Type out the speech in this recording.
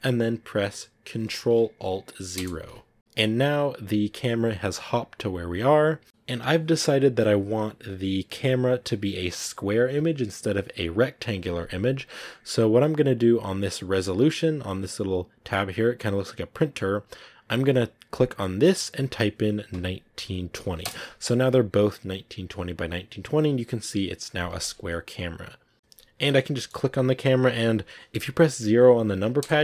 and then press Ctrl-Alt-0. And now the camera has hopped to where we are, and I've decided that I want the camera to be a square image instead of a rectangular image. So what I'm going to do on this resolution, on this little tab here, it kind of looks like a printer, I'm going to click on this and type in 1920. So now they're both 1920 by 1920, and you can see it's now a square camera. And I can just click on the camera, and if you press 0 on the number pad,